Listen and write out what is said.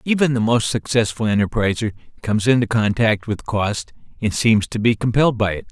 Even the most successful enterpriser comes into contact with cost and seems to be compelled by it.